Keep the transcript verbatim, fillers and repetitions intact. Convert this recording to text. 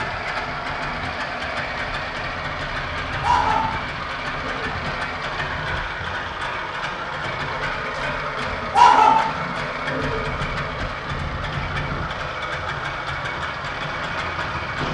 (no speech)